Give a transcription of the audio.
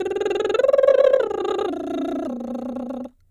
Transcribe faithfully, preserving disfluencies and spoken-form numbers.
(no speech)